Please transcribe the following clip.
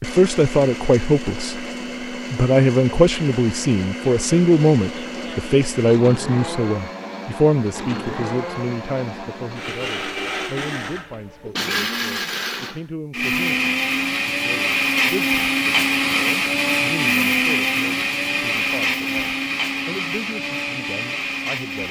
At first I thought it quite hopeless, but I have unquestionably seen, for a single moment, the face that I once knew so well. He formed this speech with his lips many times before he could utter it, and when he did find spoken words, it came to him coherently. And his business was to be done, I had done